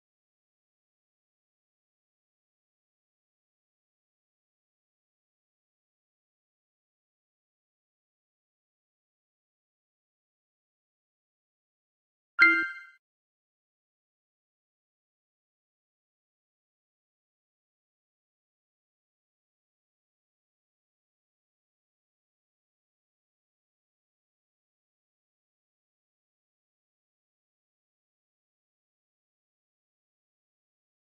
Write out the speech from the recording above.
(no speech)